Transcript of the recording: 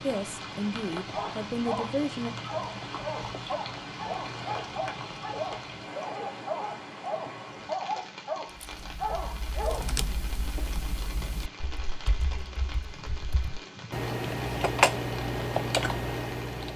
This, indeed, had been the diversion of...